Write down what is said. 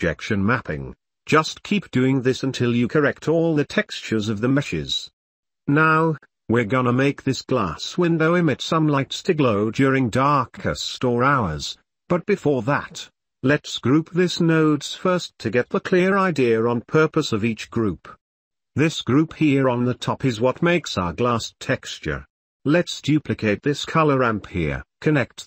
projection mapping. Just keep doing this until you correct all the textures of the meshes. Now, we're gonna make this glass window emit some lights to glow during darker store hours, but before that, let's group these nodes first to get the clear idea on purpose of each group. This group here on the top is what makes our glass texture. Let's duplicate this color ramp here, connect